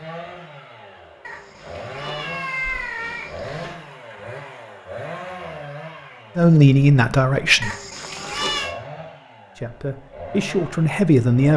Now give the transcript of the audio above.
Stone leaning in that direction. Chapter is shorter and heavier than the